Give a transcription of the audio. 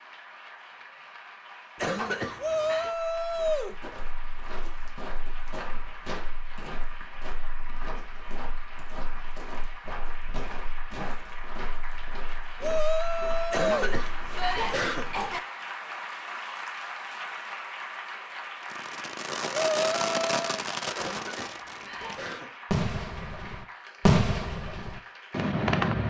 Woo! Woo!